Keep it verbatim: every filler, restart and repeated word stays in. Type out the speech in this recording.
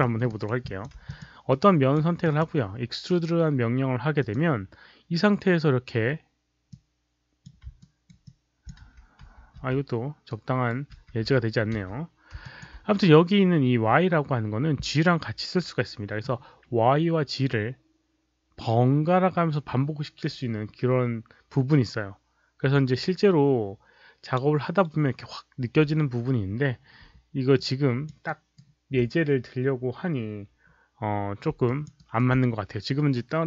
한번 해보도록 할게요. 어떤 면 선택을 하고요. 익스트루드라는 명령을 하게 되면 이 상태에서 이렇게 아 이것도 적당한 예제가 되지 않네요. 아무튼 여기 있는 이 Y라고 하는 거는 G랑 같이 쓸 수가 있습니다. 그래서 Y와 G를 번갈아 가면서 반복시킬 수 있는 그런 부분이 있어요. 그래서 이제 실제로 작업을 하다 보면 이렇게 확 느껴지는 부분이 있는데 이거 지금 딱 예제를 들려고 하니 어, 조금 안 맞는 것 같아요. 지금은 이제